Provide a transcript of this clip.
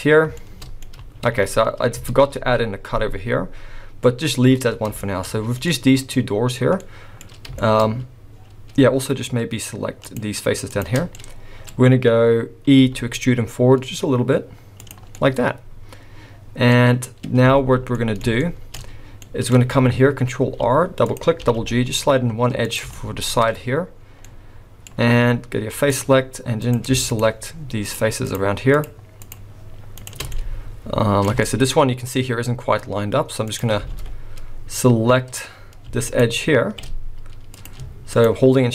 here. Okay, so I forgot to add in a cut over here, but just leave that one for now. So with just these two doors here, yeah, also just maybe select these faces down here. We're gonna go E to extrude them forward just a little bit, like that. And now what we're gonna do is we're gonna come in here, Control R, double click, double G, just slide in one edge for the side here. And go to your face select, and then just select these faces around here. Okay, so this one you can see here isn't quite lined up, so I'm just gonna select this edge here. So holding and